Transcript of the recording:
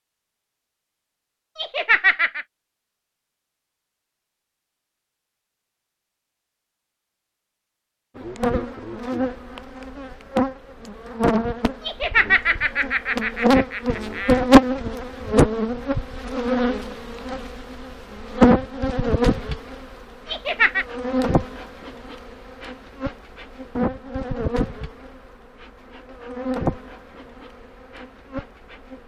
(no speech)